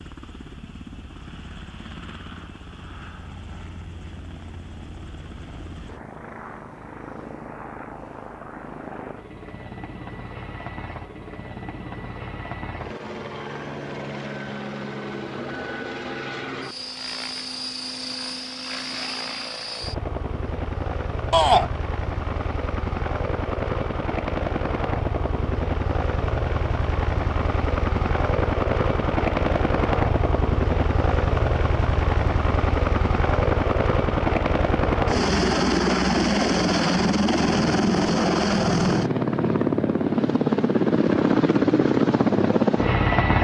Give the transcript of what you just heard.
(no speech)